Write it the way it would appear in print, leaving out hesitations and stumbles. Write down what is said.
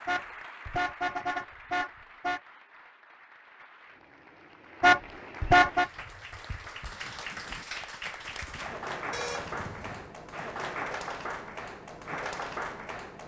(no speech)